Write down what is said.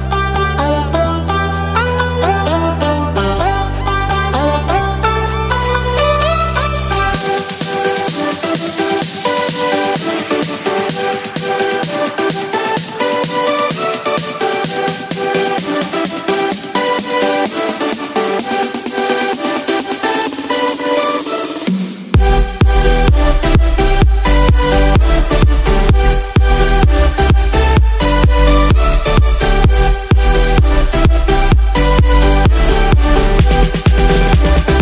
(no speech)